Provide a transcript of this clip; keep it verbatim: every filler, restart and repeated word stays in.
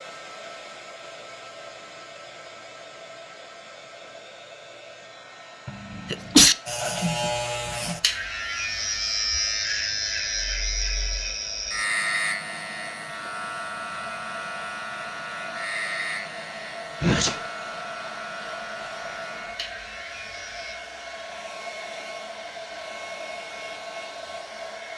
(no speech)